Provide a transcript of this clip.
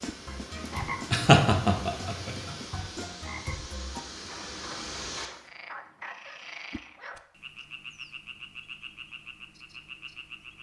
(no speech)